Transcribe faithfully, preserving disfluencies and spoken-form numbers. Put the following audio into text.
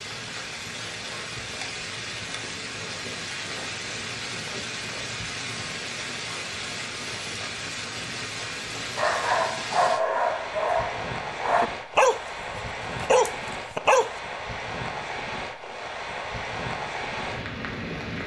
(no speech)